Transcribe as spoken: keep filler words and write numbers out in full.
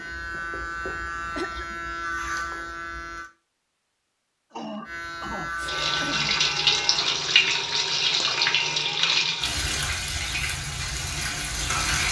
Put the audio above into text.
(no speech)